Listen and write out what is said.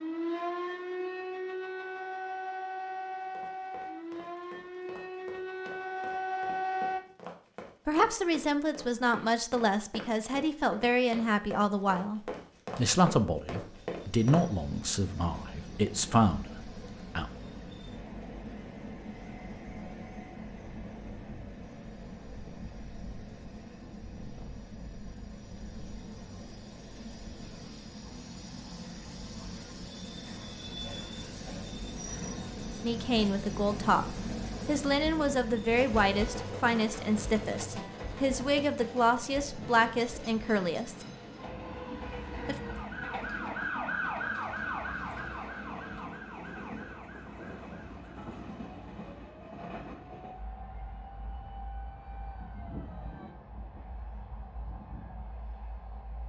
Perhaps the resemblance was not much the less because Hetty felt very unhappy all the while. This latter body did not long survive its founder, Al. He came with a gold top. His linen was of the very whitest, finest, and stiffest, his wig of the glossiest, blackest, and curliest.